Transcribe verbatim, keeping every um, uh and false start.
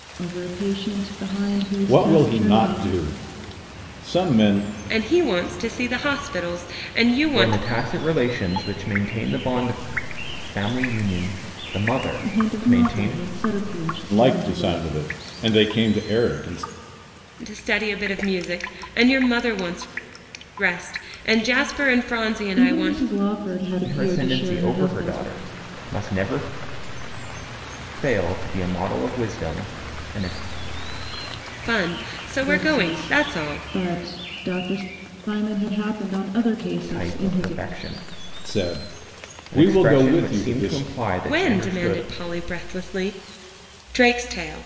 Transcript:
Over a patient behind whose what will he not do? Some men... And he wants to see the hospitals, and you want... In the tacit relations which maintain the bond of family union, the mother maintained... Liked the sound of it, and they came to Eric and... To study a bit of music, and your mother wants rest, and Jasper and Franzi and I want... Her ascendancy over her daughter must never fail to be a model of wisdom and a... Fun. So we're going, that's all. But Doctor Simon had happened on other cases in his perfection. Said, we will go with you to this. When? Demanded Polly breathlessly. Drake's tale.